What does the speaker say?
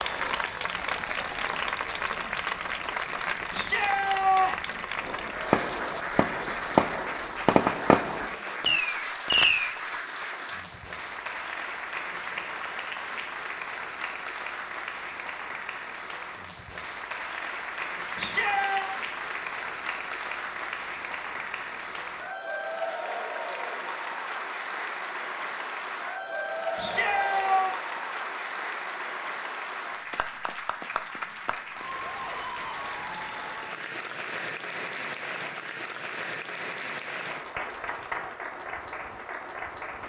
(no speech)